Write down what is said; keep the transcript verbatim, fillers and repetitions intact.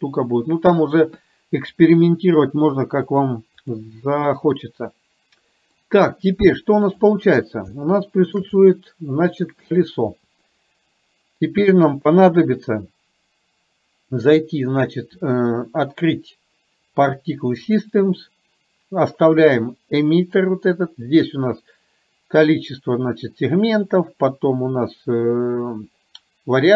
штука будет. Ну там уже экспериментировать можно, как вам захочется. Так, теперь что у нас получается? У нас присутствует, значит, колесо. Теперь нам понадобится зайти, значит, э, открыть Particle Systems. Оставляем эмиттер вот этот. Здесь у нас количество, значит, сегментов. Потом у нас э, вариант.